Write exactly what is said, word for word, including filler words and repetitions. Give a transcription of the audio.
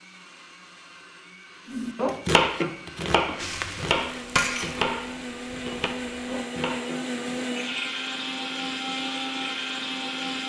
(no speech)